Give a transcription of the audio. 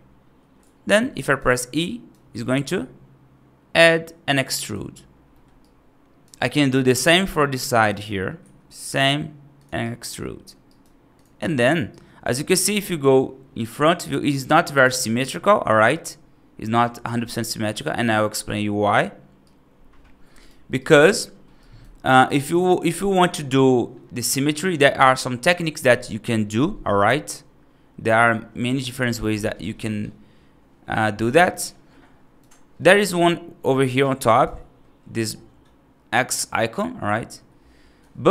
Then if I press E, it's going to add and extrude. I can do the same for this side here, same and extrude. And then, as you can see, if you go in front view, it's not very symmetrical, alright? It's not 100% symmetrical, and I'll explain you why. Because if you want to do the symmetry, there are some techniques that you can do, alright? There are many different ways that you can do that. There is one over here on top, this X icon, alright?